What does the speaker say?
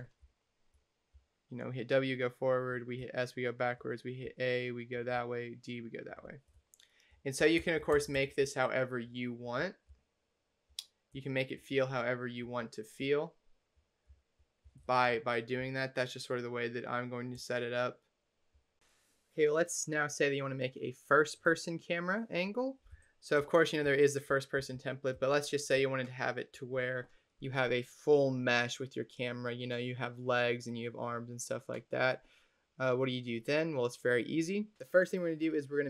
You know, we hit W, go forward, we hit S, we go backwards, we hit A, we go that way, D, we go that way. And so you can, of course, make this however you want. You can make it feel however you want to feel by doing that. That's just sort of the way that I'm going to set it up. Okay, well, let's now say that you want to make a first-person camera angle. So, of course, you know, there is the first-person template, but let's just say you wanted to have it to where you have a full mesh with your camera. You know, you have legs and you have arms and stuff like that. What do you do then? Well, it's very easy. The first thing we're going to do is we're going